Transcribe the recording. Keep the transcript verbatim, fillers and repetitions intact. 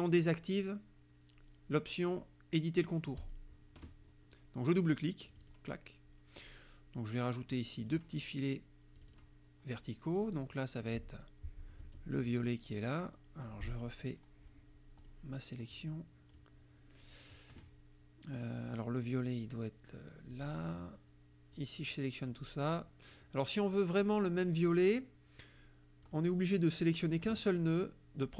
on désactive l'option éditer le contour. Donc je double-clique, clac. Donc je vais rajouter ici deux petits filets verticaux. Donc là ça va être le violet qui est là. Alors je refais ma sélection. Euh, alors le violet il doit être là. Ici je sélectionne tout ça. Alors si on veut vraiment le même violet, on est obligé de sélectionner qu'un seul nœud, de prendre